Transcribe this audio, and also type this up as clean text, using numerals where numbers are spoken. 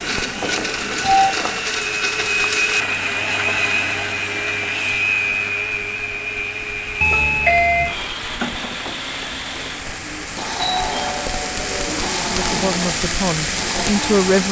At the bottom of the pond into a river